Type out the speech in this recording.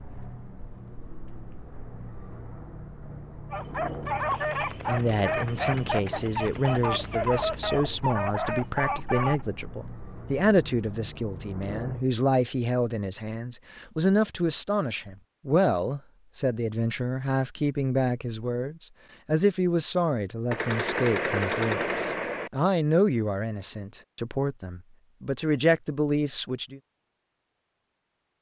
and that, in some cases, it renders the risk so small as to be practically negligible. The attitude of this guilty man, whose life he held in his hands, was enough to astonish him. "Well," said the adventurer, half keeping back his words, as if he was sorry to let them escape from his lips, "I know you are innocent. Support them, but to reject the beliefs which do